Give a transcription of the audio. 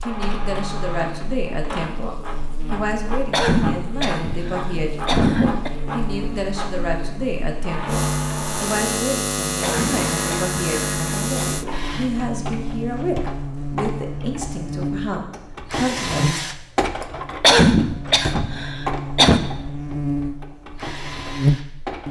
He knew that I should arrive today at 10 o'clock. He was waiting for me at 9 de Papier. He knew that I should arrive today at 10 o'clock. He was waiting for me at 9 de Papier. He has been here a week, with the instinct of a hound.